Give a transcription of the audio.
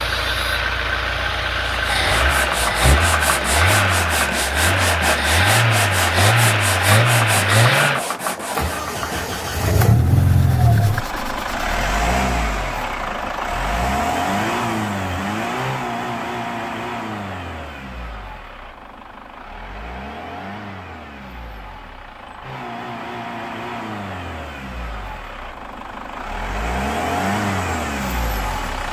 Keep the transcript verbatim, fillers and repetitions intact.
(no speech)